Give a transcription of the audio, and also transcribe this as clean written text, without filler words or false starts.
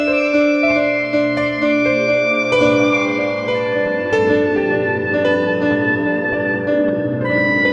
(no speech)